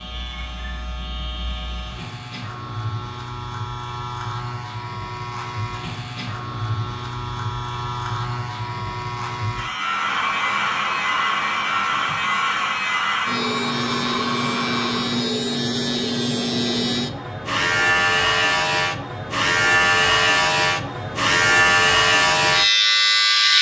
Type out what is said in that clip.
(no speech)